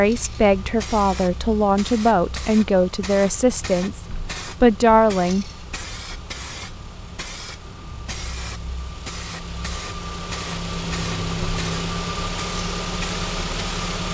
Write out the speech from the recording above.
Grace begged her father to launch a boat and go to their assistance. "But darling,"